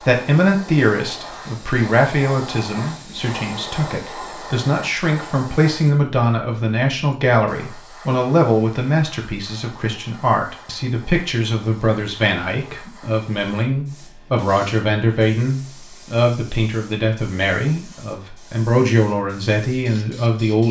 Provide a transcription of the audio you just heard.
That eminent theorist of pre-Raphaelitism, Sir James Tuckett, does not shrink from placing the Madonna of the National Gallery on a level with the masterpieces of Christian art. See the pictures of the brothers Van Eyck, of Memling, of Roger van der Weyden, of the painter of the Death of Mary, of Ambrogio Lorenzetti, and of the old